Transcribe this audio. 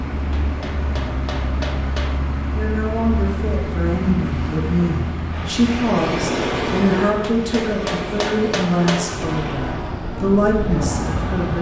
You're no longer fit for anyone but me. She paused and abruptly took up the third and last photograph, the likeness of her